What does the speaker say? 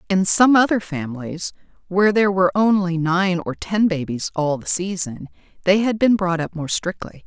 In some other families, where there were only 9 or 10 babies all the season, they had been brought up more strictly.